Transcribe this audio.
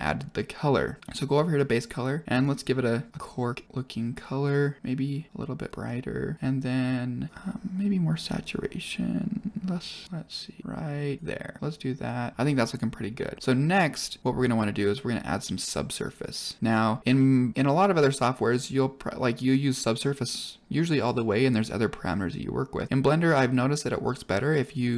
add the color. So go over here to base color and let's give it a cork looking color, maybe a little bit brighter, and then maybe more saturation. Let's see, right there. Let's do that. I think that's looking pretty good. So next, what we're gonna want to do is we're gonna add some subsurface. Now, in a lot of other softwares, you use subsurface usually all the way, and there's other parameters that you work with. In Blender, I've noticed that it works better if you